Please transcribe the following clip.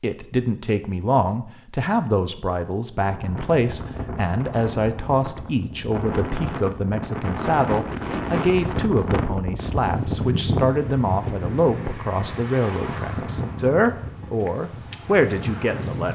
It didn't take me long to have those bridles back in place, and as I tossed each over the peak of the Mexican saddle I gave 2 of the ponies slaps which started them off at a lope across the railroad tracks. "Sir?" or "Where did you get the letter?"